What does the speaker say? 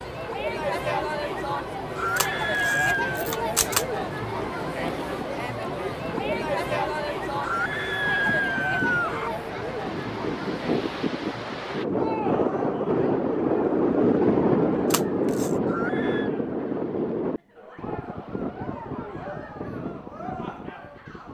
(no speech)